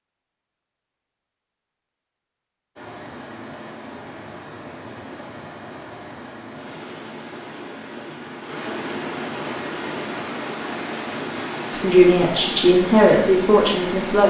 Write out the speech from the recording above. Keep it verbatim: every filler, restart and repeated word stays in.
From Juliet, should she inherit the fortune of Miss Lowe?